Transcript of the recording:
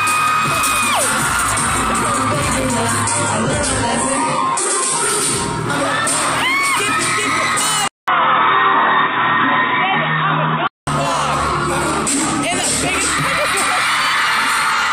(no speech)